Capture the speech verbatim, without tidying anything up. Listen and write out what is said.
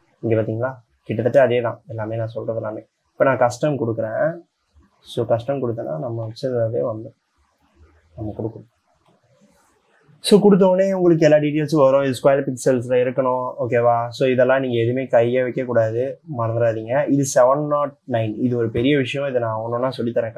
இங்கே பார்த்தீங்களா கிட்டத்தட்ட அதே தான் எல்லாமே நான் சொல்கிறது எல்லாமே. இப்போ நான் கஸ்டம் கொடுக்குறேன். ஸோ கஸ்டம் கொடுத்தேன்னா நம்ம வச்சதாகவே வந்து நம்ம கொடுக்கணும். ஸோ கொடுத்தோடனே உங்களுக்கு எல்லா டீட்டெயில்ஸும் வரும். இது ஸ்கொயர் பிக்சல்ஸில் இருக்கணும், ஓகேவா? ஸோ இதெல்லாம் நீங்கள் எதுவுமே கையை வைக்கக்கூடாது, மறந்துடாதீங்க. இது செவன் நாட் நைன் இது ஒரு பெரிய விஷயம். இதை நான் ஒன்று ஒன்றா சொல்லித்தரேன்.